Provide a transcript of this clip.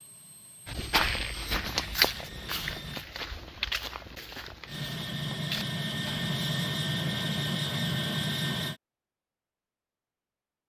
(no speech)